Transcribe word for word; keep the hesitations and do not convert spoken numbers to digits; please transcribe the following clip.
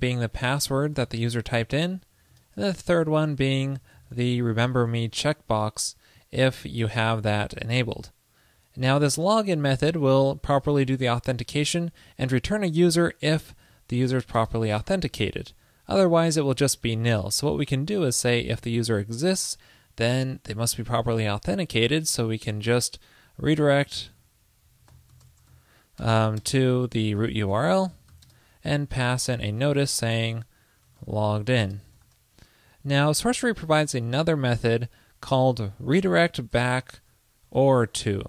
being the password that the user typed in, and the third one being the Remember Me checkbox if you have that enabled. Now this login method will properly do the authentication and return a user if the user is properly authenticated. Otherwise it will just be nil. So what we can do is say if the user exists, then they must be properly authenticated, so we can just redirect um, to the root U R L and pass in a notice saying logged in. Now Sourcetree provides another method called redirect back or to.